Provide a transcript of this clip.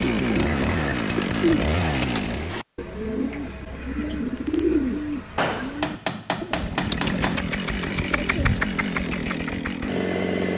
(no speech)